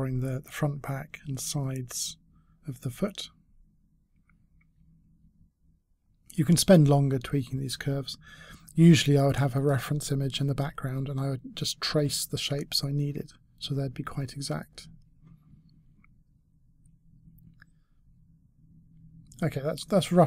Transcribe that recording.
the front pack and sides of the foot. You can spend longer tweaking these curves. Usually I would have a reference image in the background and I would just trace the shapes I needed, so they'd be quite exact. Okay, that's rough.